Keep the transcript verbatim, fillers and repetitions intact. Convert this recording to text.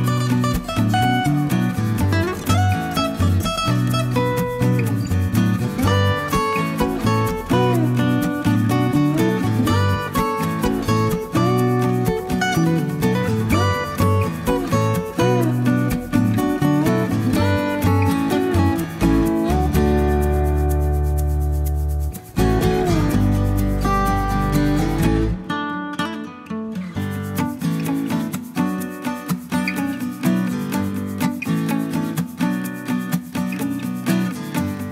(no speech)